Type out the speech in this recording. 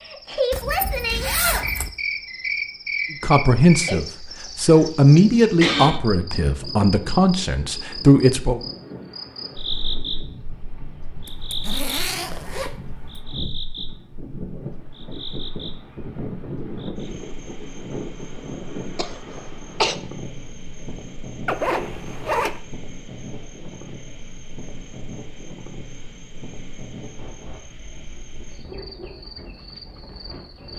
He's listening! Comprehensive, so immediately operative on the conscience through its